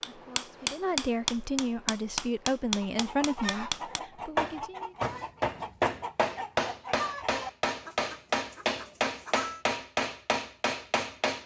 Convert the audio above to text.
Of course, we did not dare continue our dispute openly in front of him, but we continued.